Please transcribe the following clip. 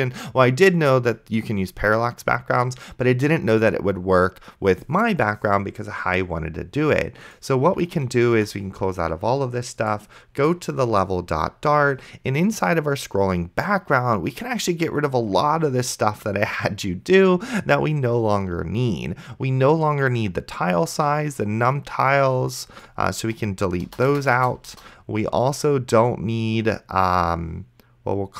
Well, I did know that you can use parallax backgrounds, but I didn't know that it would work with my background because I wanted to do it. So what we can do is we can close out of all of this stuff, go to the level.dart, and inside of our scrolling background, we can actually get rid of a lot of this stuff that I had you do that we no longer need. We no longer need the tile size, the num tiles, so we can delete those out. We also don't need, well, we'll